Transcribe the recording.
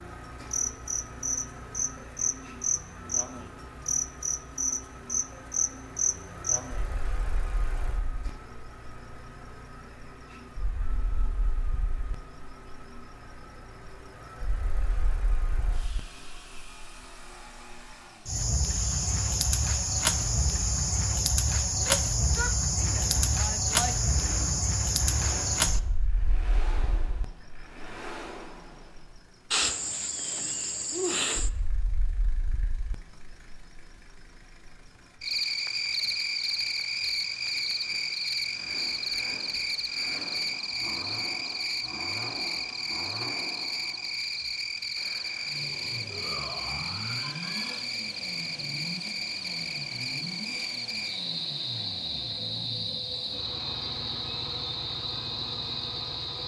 (no speech)